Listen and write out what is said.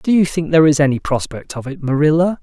Do you think there is any prospect of it, Marilla?